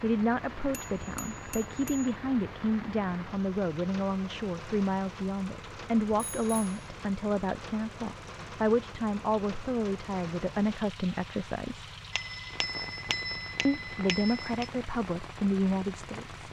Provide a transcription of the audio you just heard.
They did not approach the town, but keeping behind it came down upon the road running along the shore 3 miles beyond it, and walked along it until about 10 o'clock, by which time all were thoroughly tired with their unaccustomed exercise. The Democratic Republic in the United States.